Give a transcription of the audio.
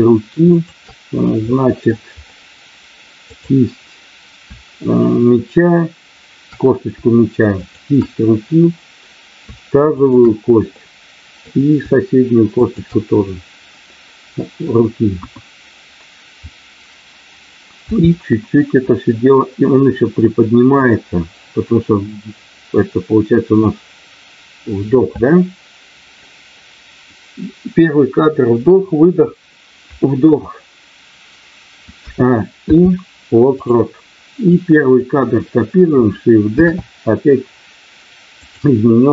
руки, значит, кисть меча, косточку меча, кисть руки, тазовую кость и соседнюю косточку тоже руки. И чуть-чуть это все дело, и он еще приподнимается, потому что это получается у нас вдох, да? Первый кадр вдох, выдох, вдох. И локрот. И первый кадр копируем, Shift D, опять изменен.